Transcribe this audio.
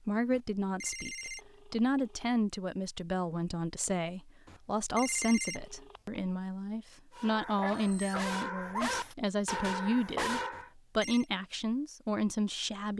Margaret did not speak, did not attend to what Mr. Bell went on to say, lost all sense of it. In my life, not all in downright words, as I suppose you did, but in actions or in some shabby